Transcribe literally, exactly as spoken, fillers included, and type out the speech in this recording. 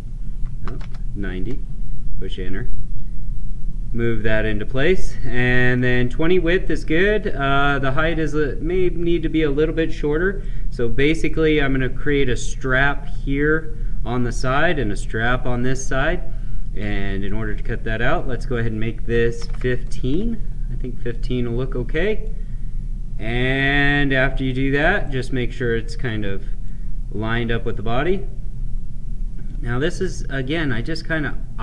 oh, ninety, push enter. Move that into place, and then twenty width is good. Uh, the height is may need to be a little bit shorter, so basically I'm going to create a strap here on the side and a strap on this side, and in order to cut that out, let's go ahead and make this fifteen. I think fifteen will look okay, and after you do that, just make sure it's kind of lined up with the body. Now this is, again, I just kind of